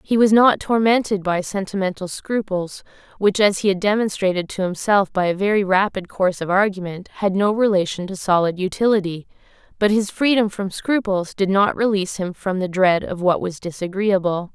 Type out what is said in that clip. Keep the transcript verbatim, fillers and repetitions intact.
He was not tormented by sentimental scruples, which, as he had demonstrated to himself by a very rapid course of argument, had no relation to solid utility, but his freedom from scruples did not release him from the dread of what was disagreeable.